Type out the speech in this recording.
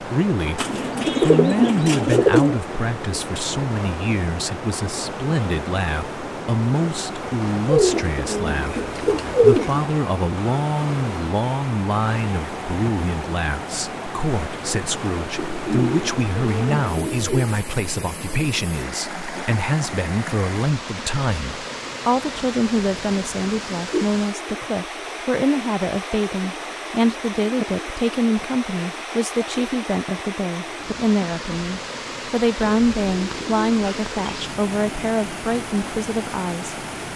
Really, for a man who had been out of practice for so many years, it was a splendid laugh, a most illustrious laugh, the father of a long, long line of brilliant laughs. "Court," said Scrooge, "through which we hurry now is where my place of occupation is, and has been for a length of time." All the children who lived on the sandy bluff known as the Cliff were in the habit of bathing, and the daily dip taken in company was the chief event of the day, in their opinion. For a brown band, lying like a thatch over a pair of bright, inquisitive eyes,